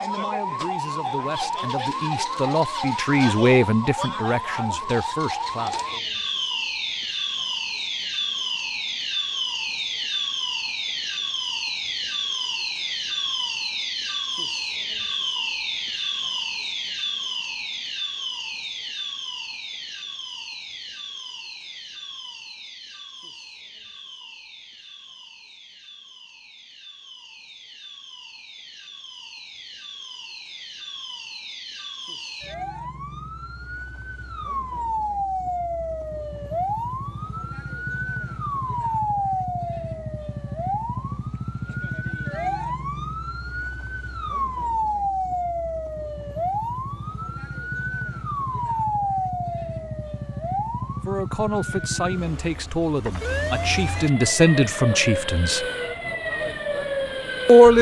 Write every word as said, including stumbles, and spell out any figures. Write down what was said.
In the mild breezes of the west and of the east, the lofty trees wave in different directions, their first class. For O'Connell Fitzsimon takes toll of them, a chieftain descended from chieftains.